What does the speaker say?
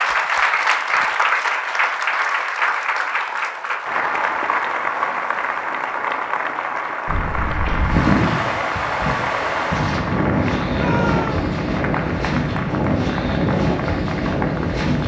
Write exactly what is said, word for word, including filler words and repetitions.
(no speech)